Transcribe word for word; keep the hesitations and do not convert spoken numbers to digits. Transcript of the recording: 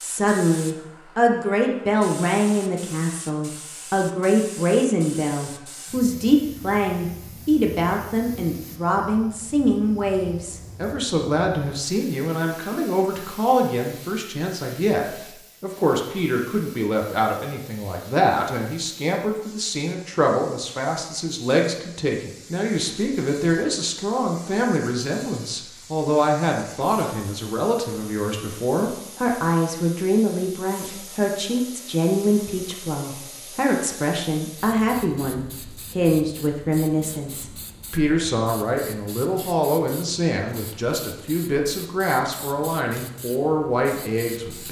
Suddenly, a great bell rang in the castle, a great brazen bell, whose deep clang beat about them in throbbing, singing waves. Ever so glad to have seen you, and I'm coming over to call again the first chance I get. Of course, Peter couldn't be left out of anything like that, and he scampered for the scene of trouble as fast as his legs could take him. Now you speak of it, there is a strong family resemblance, although I hadn't thought of him as a relative of yours before. Her eyes were dreamily bright, her cheeks genuine peach flow, her expression a happy one, tinged with reminiscence. Peter saw right in a little hollow in the sand with just a few bits of grass for a lining four white eggs with